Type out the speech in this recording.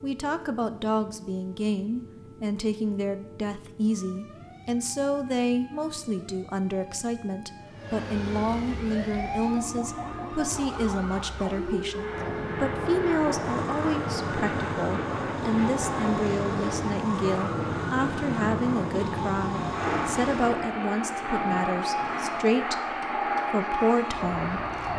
We talk about dogs being game and taking their death easy, and so they mostly do under excitement, but in long, lingering illnesses, pussy is a much better patient. But females are always practical, and this embryo Miss Nightingale, after having a good cry, set about at once to put matters straight for poor Tom.